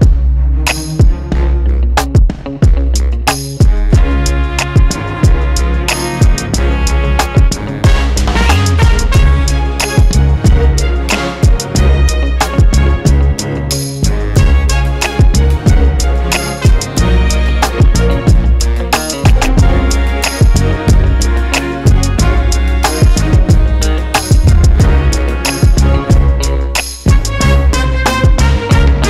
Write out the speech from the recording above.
(no speech)